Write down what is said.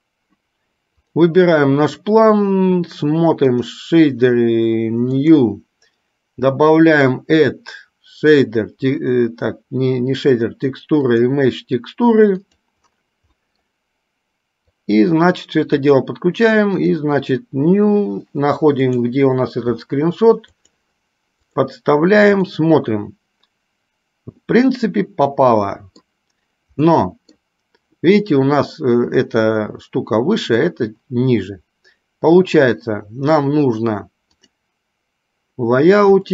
Выбираем наш план, смотрим шейдеры New, добавляем Add Shader, так, не шейдер, текстуры, Mesh текстуры. И значит все это дело подключаем. И значит New, находим, где у нас этот скриншот, подставляем, смотрим. В принципе попало. Но видите, у нас эта штука выше, а это ниже. Получается, нам нужно в лайауте